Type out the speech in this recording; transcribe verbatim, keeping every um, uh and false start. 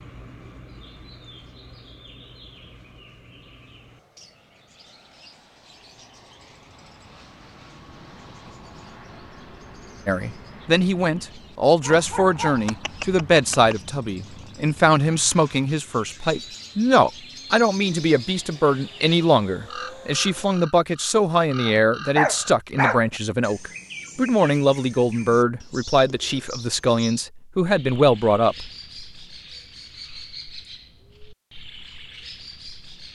Then he went, all dressed for a journey, to the bedside of Tubby, and found him smoking his first pipe. "No, I don't mean to be a beast of burden any longer," and she flung the bucket so high in the air that it stuck in the branches of an oak. "Good morning, lovely golden bird," replied the chief of the scullions, who had been well brought up.